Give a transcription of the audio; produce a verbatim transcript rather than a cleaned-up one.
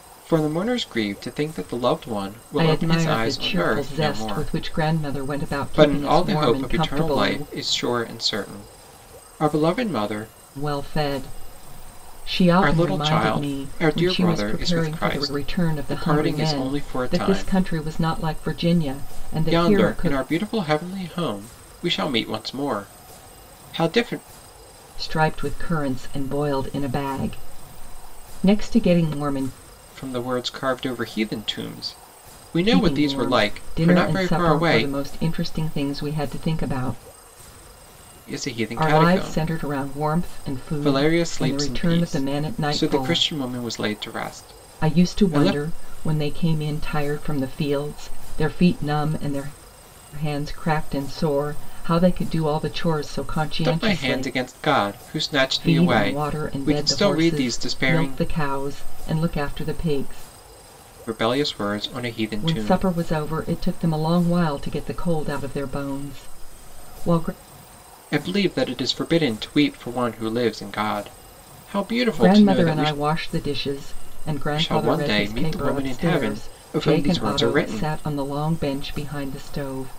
For the mourners grieve to think that the loved one will I open his eyes on earth no more. With which grandmother went about but in all the hope of eternal life is sure and certain. Our beloved mother, well fed. She often our little child, me, our dear brother, is with Christ. The return of the parting is only for a time. That this country was not like Virginia, and that yonder, in our beautiful heavenly home, we shall meet once more. How different! Striped with currants and boiled in a bag. Next to getting warm and from the words carved over heathen tombs, we know what these warm, were like, for not very far away. The most interesting things we had to think about. Is a heathen Our catacomb. Lives centered around warmth and food, Valeria sleeps and the return in peace, of the man at nightfall. So the Christian woman was laid to rest. I used to wonder, when they came in tired from the fields, their feet numb and their hands cracked and sore, how they could do all the chores so conscientiously. Stuck my hands against God, who snatched me away. And water and we can still horses, read these despairing, milk the cows, and look after the pigs. Rebellious words on a heathen tomb. When supper was over, it took them a long while to get the cold out of their bones. While I believe that it is forbidden to weep for one who lives in God. How beautiful to know that Grandmother and I washed the dishes, and Grandfather shall one day meet the woman in heaven of whom these words are written. Sat on the long bench behind the stove.